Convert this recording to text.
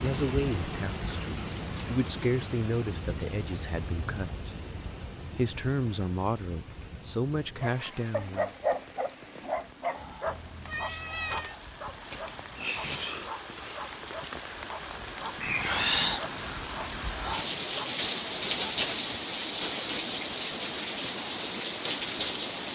As a wave tapped the street, you would scarcely notice that the edges had been cut. His terms are moderate, so much cash down.